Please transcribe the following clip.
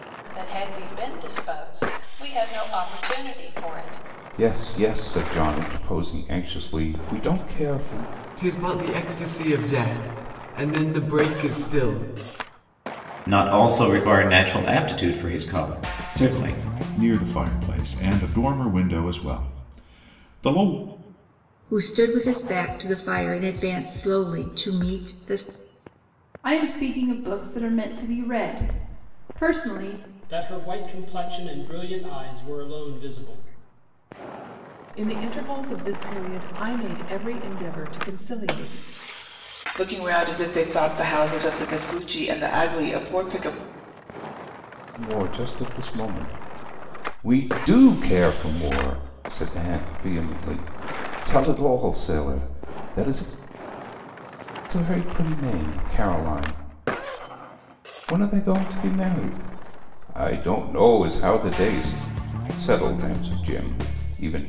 that had we been disposed, we had no opportunity for it. Yes, yes, said John, interposing anxiously. We don't care for... 'Tis but the ecstasy of death, and then the break is still. Not also require natural aptitude for his calling. Certainly. Near the fireplace, and a dormer window as well. The whole... Who stood with his back to the fire and advanced slowly to meet this... I am speaking of books that are meant to be read. Personally... That her white complexion and brilliant eyes were alone visible. In the intervals of this period, I made every endeavor to conciliate. Looking round as if they thought the houses of the Vespucci and the Agli a poor pick of... More just at this moment. We do care for more, said Anne vehemently. Tell it all, sailor. That is it's a very pretty name, Caroline. When are they going to be married? I don't know as how the days settled, answered Jim. Even